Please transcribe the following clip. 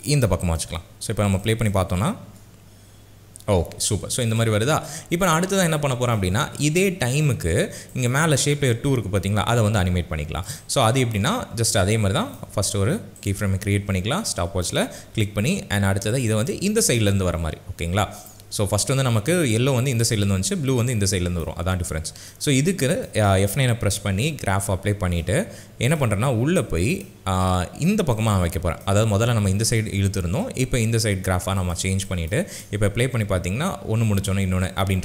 இந்த பக்கமாக வச்சுக்கலாம். ஸோ இப்போ நம்ம ப்ளே பண்ணி பார்த்தோன்னா ஓகே சூப்பர். ஸோ இந்த மாதிரி வருதா. இப்போ நான் அடுத்ததான் என்ன பண்ண போகிறேன் அப்படின்னா இதே டைமுக்கு இங்கே மேலே ஷேப் லேயர் 2 இருக்குது பார்த்தீங்களா, அதை வந்து அனிமேட் பண்ணிக்கலாம். ஸோ அது எப்படின்னா ஜஸ்ட் அதே மாதிரி தான் ஃபஸ்ட்டு ஒரு கீ ஃப்ரேமை க்ரியேட் பண்ணிக்கலாம், ஸ்டாப் வாட்சில் கிளிக் பண்ணி அண்ட் அடுத்ததாக இதை வந்து இந்த சைட்லேருந்து வர மாதிரி ஓகேங்களா. ஸோ ஃபஸ்ட் வந்து நமக்கு எல்லோ வந்து இந்த சைட்லேருந்து வந்துச்சு, ப்ளூ வந்து இந்த சைட்லேருந்து வரும், அதான் டிஃப்ரென்ஸ். ஸோ இதுக்கு F9 ப்ரெஸ் பண்ணி கிராஃப் அப்ளை பண்ணிவிட்டு என்ன பண்ணுறேன்னா உள்ளே போய் இந்த பக்கமாக வைக்க போகிறேன். அதாவது முதல்ல நம்ம இந்த சைடு இழுத்துருந்தோம், இப்போ இந்த சைடு கிராஃபாக நம்ம சேஞ்ச் பண்ணிவிட்டு இப்போ ப்ளே பண்ணி பார்த்தீங்கன்னா ஒன்று முடிச்சோன்னே இன்னொன்று அப்படின்ற